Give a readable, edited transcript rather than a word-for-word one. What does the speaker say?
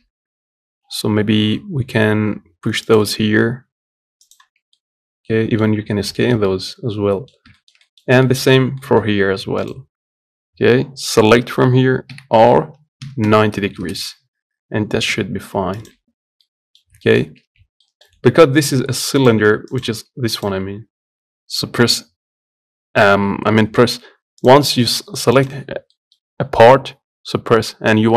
So maybe we can push those here. Okay, even you can scale those as well. And the same for here as well. Okay, select from here or 90 degrees. And that should be fine. Okay, because this is a cylinder, which is this one, I mean. So press, press, once you select a part, so press, and you want